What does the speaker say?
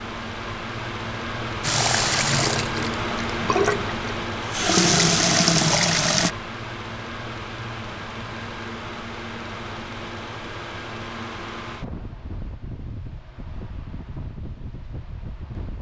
(no speech)